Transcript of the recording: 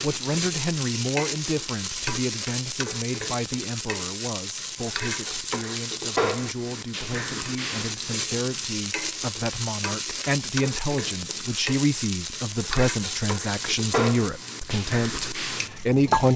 What rendered Henry more indifferent to the advances made by the emperor was, both his experience of the usual duplicity and insincerity of that monarch, and the intelligence which he received of the present transactions in Europe. Contempt, any